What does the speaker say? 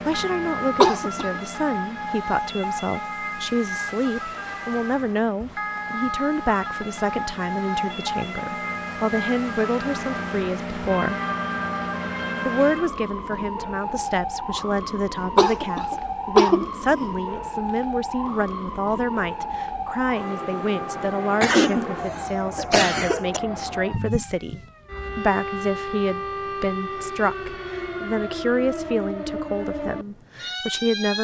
"Why should I not look at the sister of the sun?" he thought to himself. "She is asleep, and will never know." And he turned back for the second time and entered the chamber, while the hen wriggled herself free as before. The word was given for him to mount the steps which led to the top of the cask, when, suddenly, some men were seen running with all their might, crying as they went that a large ship with its sails spread was making straight for the city. Back as if he had been struck. Then a curious feeling took hold of him, which he had never